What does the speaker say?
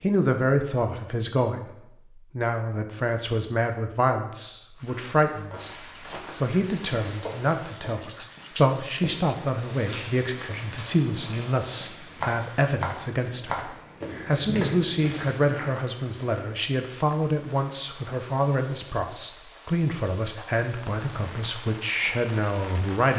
He knew the very thought of his going, now that France was mad with violence, would frighten us, so he determined not to tell her. So she stopped on her way to the execution to see Lucy and thus have evidence against her. As soon as Lucy had read her husband's letter, she had followed at once with her father and Miss Pross, clean footerless, and by the compass, which had now righted